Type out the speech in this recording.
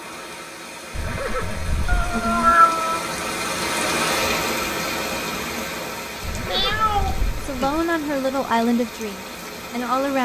Alone on her little island of dreams, and all around